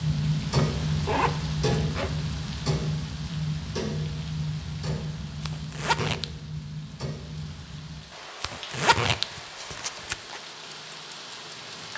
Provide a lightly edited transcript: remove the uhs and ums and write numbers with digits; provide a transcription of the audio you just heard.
(no speech)